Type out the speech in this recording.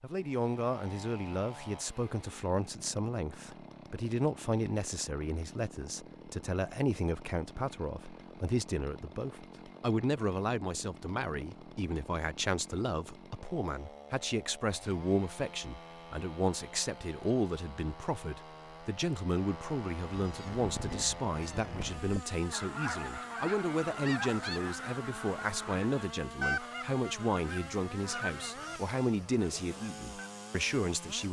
Of Lady Ongar and his early love he had spoken to Florence at some length, but he did not find it necessary in his letters to tell her anything of Count Pateroff and his dinner at the Beaufort. I would never have allowed myself to marry, even if I had chanced to love, a poor man. Had she expressed her warm affection and at once accepted all that had been proffered, the gentleman would probably have learnt at once to despise that which had been obtained so easily. I wonder whether any gentleman was ever before asked by another gentleman how much wine he had drunk in his house, or how many dinners he had eaten, for assurance that she